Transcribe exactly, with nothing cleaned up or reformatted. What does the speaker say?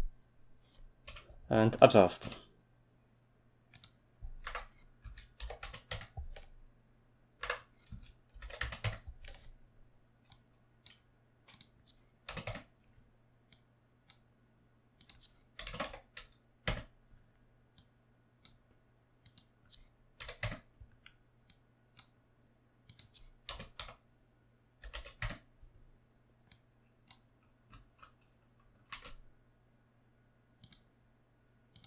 and adjust.